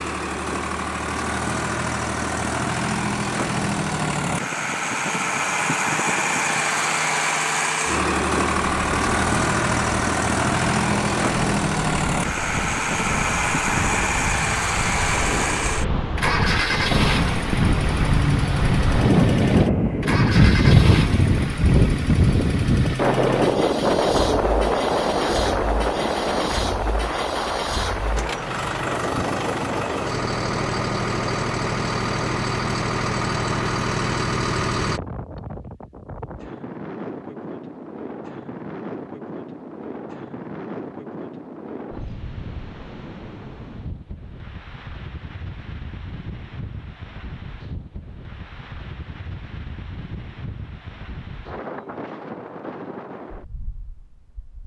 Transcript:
(no speech)